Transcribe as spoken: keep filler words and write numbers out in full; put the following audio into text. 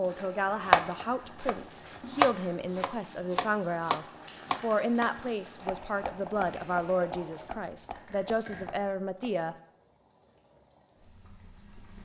till Galahad the haut prince healed him in the quest of the Sangreal. For in that place was part of the blood of our Lord Jesus Christ, that Joseph of Arimathea